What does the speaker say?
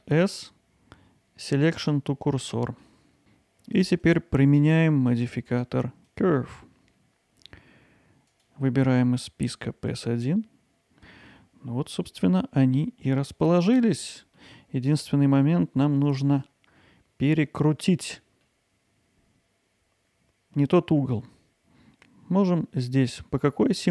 S, Selection to Cursor. И теперь применяем модификатор Curve. Выбираем из списка PS1. Ну вот, собственно, они и расположились. Единственный момент, нам нужно перекрутить не тот угол. Можем здесь по какой